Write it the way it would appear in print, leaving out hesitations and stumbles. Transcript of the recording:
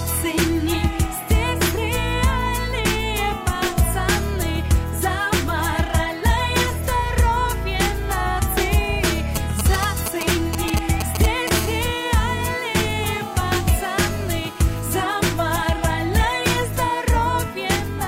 (no speech)